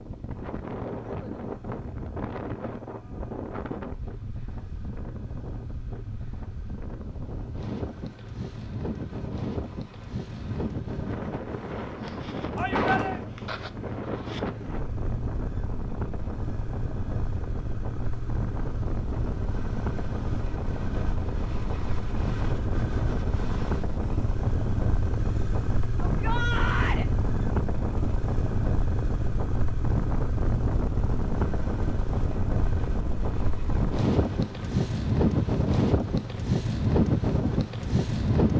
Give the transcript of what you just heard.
(no speech)